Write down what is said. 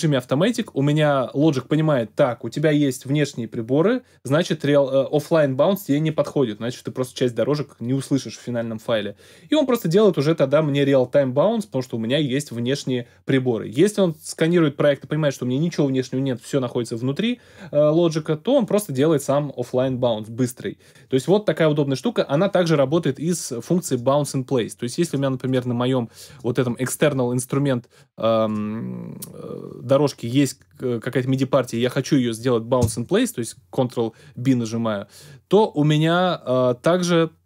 В режиме Automatic у меня Logic понимает, так, у тебя есть внешние приборы, значит, offline bounce тебе не подходит, значит, ты просто часть дорожек не услышишь в финальном файле. И он просто делает уже тогда мне real-time bounce, потому что у меня есть внешние приборы. Если он сканирует проект и понимает, что у меня ничего внешнего нет, все находится внутри Logic, то он просто делает сам offline bounce, быстрый. То есть вот такая удобная штука. Она также работает и с функцией bounce in place. То есть если у меня, например, на моем вот этом external инструмент дорожки есть какая-то MIDI-партия, я хочу ее сделать bounce in place, то есть Ctrl-B нажимаю, то у меня также